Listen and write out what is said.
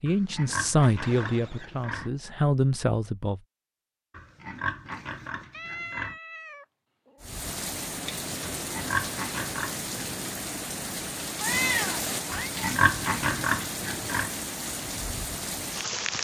The ancient society of the upper classes held themselves above.